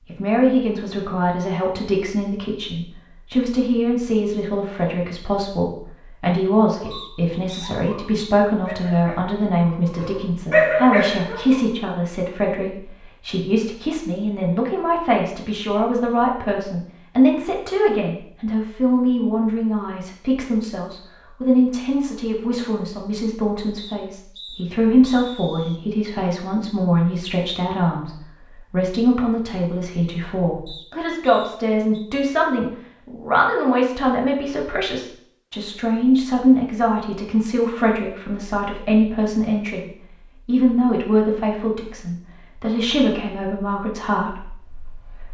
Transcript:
If Mary Higgins was required as a help to Dixon in the kitchen, she was to hear and see as little of Frederick as possible, and he was, if necessary, to be spoken of to her under the name of Mr. Dickinson. "How we shall kiss each other," said Frederick. "She used to kiss me, and then look in my face to be sure I was the right person, and then set to again, and her filmy, wandering eyes fixed themselves with an intensity of wistfulness on Mrs. Thornton's face." He threw himself forward and hid his face once more in his stretched out arms, resting upon the table as heretofore. "Let us go upstairs and do something, rather than waste time that may be so precious." A strange, sudden anxiety to conceal Frederick from the sight of any person entering, even though it were the faithful Dixon, that a shiver came over Margaret's heart.